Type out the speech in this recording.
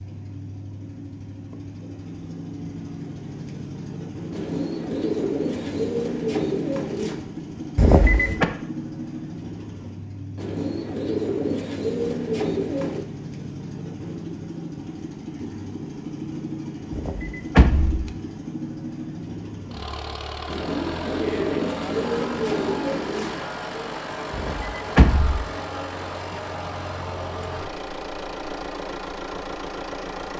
(no speech)